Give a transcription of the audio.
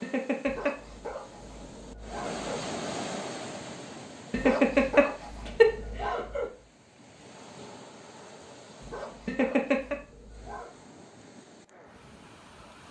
(no speech)